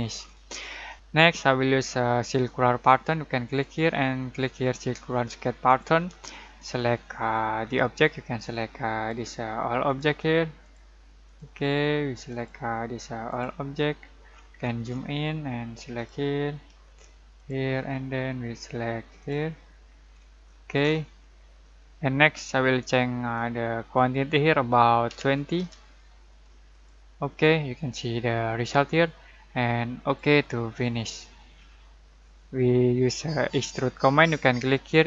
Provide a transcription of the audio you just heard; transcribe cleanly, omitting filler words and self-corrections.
Next, I will use a circular pattern. You can click here and click here circular sketch pattern. Select the object. You can select this all object here. Okay, we select this all object. You can zoom in and select here, and then we select here. Okay, and next I will change the quantity here about 20. Okay, you can see the result here. And okay, to finish, we use extrude command. You can click here